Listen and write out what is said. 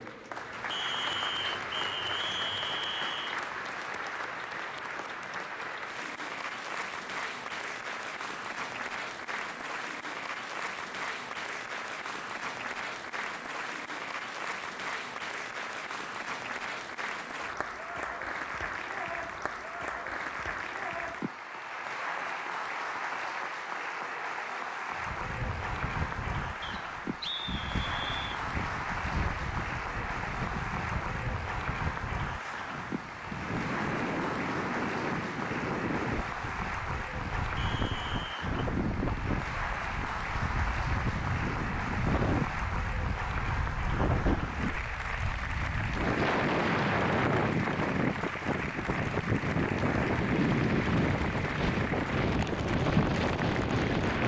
(no speech)